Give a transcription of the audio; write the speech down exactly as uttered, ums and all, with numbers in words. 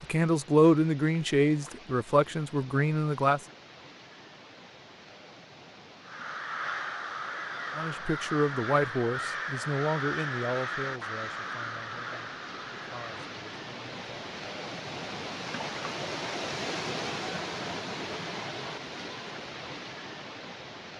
The candles glowed in the green shades. The reflections were green in the glass. The Spanish picture of the white horse is no longer in the olive hills where I shall find my husband.